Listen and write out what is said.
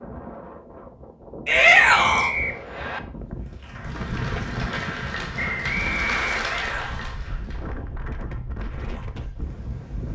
(no speech)